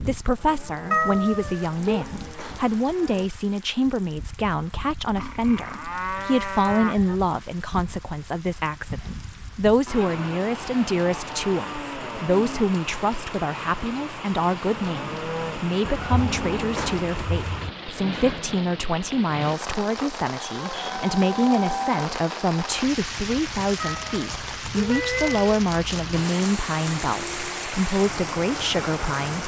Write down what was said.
This professor, when he was a young man, had one day seen a chambermaid's gown catch on a fender. He had fallen in love in consequence of this accident. Those who are nearest and dearest to us, those whom we trust with our happiness and our good name, may become traitors to their faith, passing 15 or 20 miles toward Yosemite, and making an ascent of from 2,000 to 3,000 feet, you reach the lower margin of the main pine belt, composed of great sugar pine,